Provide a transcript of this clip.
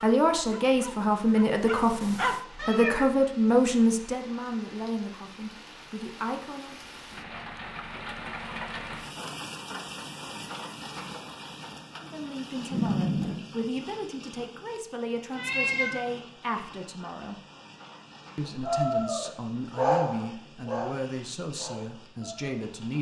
Alyosha gazed for half a minute at the coffin, at the covered, motionless dead man that lay in the coffin, with the icon of... Then leaving tomorrow, with the ability to take gracefully a transfer to the day after tomorrow. In attendance on Iomi and a worthy associate as jailer to Nina.